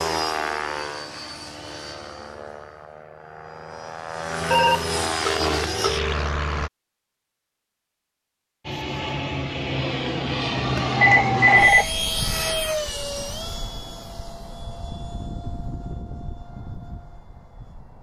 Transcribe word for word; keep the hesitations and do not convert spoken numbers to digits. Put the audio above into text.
(no speech)